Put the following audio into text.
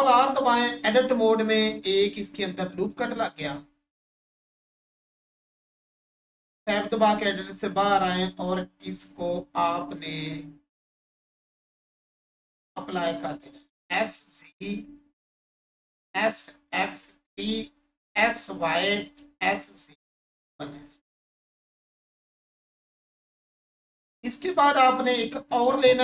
R दबाएं, edit mode में एक इसके अंदर लूप कट लग गया। टैब दबा के एडिटर से बाहर आए और इसको आपने अप्लाई कर देना। SC SX3 SY SC बने। इसके बाद आपने एक और लेना